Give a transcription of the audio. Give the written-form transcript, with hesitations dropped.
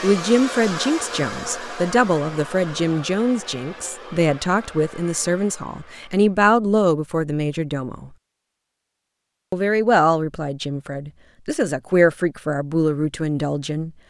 with Jim Fred Jinx Jones, the double of the Fred Jim Jones Jinx they had talked with in the servants' hall, and he bowed low before the major domo. "Very well," replied Jim Fred. "This is a queer freak for our Boolooroo to indulge in.